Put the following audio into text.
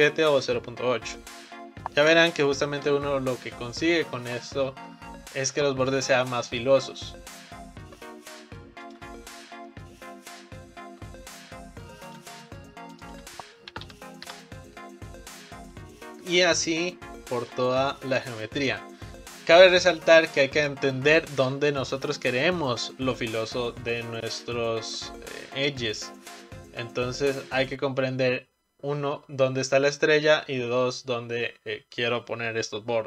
7 o 0.8. Ya verán que justamente uno lo que consigue con esto es que los bordes sean más filosos. Y así por toda la geometría. Cabe resaltar que hay que entender dónde nosotros queremos lo filoso de nuestros edges. Entonces hay que comprender, 1, dónde está la estrella, y 2, dónde quiero poner estos bordes.